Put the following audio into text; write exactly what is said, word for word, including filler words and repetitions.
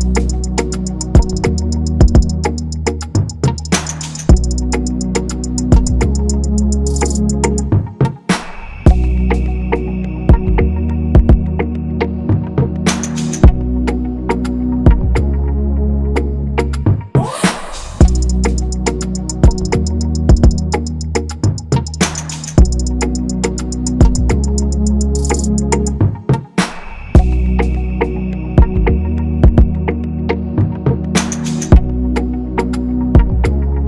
(no speech)